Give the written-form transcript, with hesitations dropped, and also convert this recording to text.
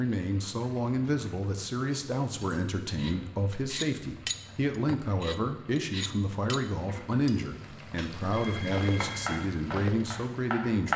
remained so long invisible that serious doubts were entertained of his safety. He at length, however, issued from the fiery gulf uninjured, and proud of having succeeded in braving so great a danger.